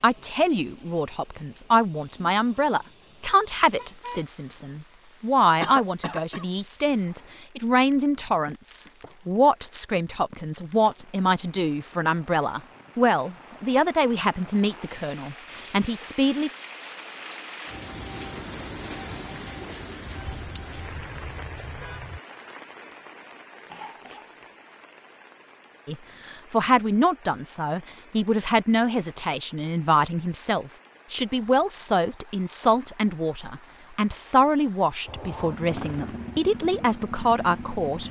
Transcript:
"I tell you," roared Hopkins, "I want my umbrella." "Can't have it," said Simpson. "Why, I want to go to the East End. It rains in torrents." "What?" screamed Hopkins. "What am I to do for an umbrella?" "Well, the other day we happened to meet the Colonel, and he speedily..." For had we not done so, he would have had no hesitation in inviting himself. Should be well soaked in salt and water, and thoroughly washed before dressing them. Immediately as the cod are caught,